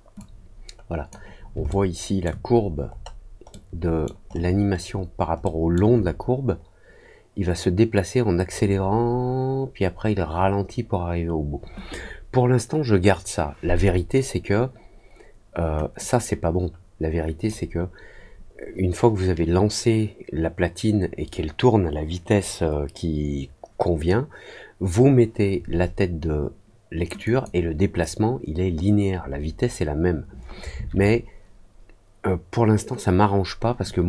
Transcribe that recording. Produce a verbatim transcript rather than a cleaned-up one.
Voilà, on voit ici la courbe de l'animation par rapport au long de la courbe. Il va se déplacer en accélérant, puis après il ralentit pour arriver au bout. Pour l'instant, je garde ça. La vérité, c'est que euh, ça, c'est pas bon. La vérité, c'est que une fois que vous avez lancé la platine et qu'elle tourne à la vitesse euh, qui convient, vous mettez la tête de lecture et le déplacement, il est linéaire. La vitesse est la même. Mais euh, pour l'instant, ça m'arrange pas parce que